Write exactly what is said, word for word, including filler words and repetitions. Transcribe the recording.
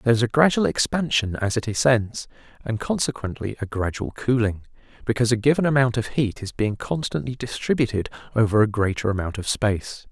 There's a gradual expansion as it ascends, and consequently a gradual cooling, because a given amount of heat is being constantly distributed over a greater amount of space.